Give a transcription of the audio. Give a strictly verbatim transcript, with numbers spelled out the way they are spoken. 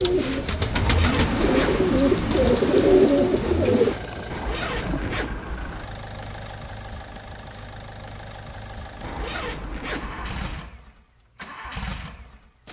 (no speech)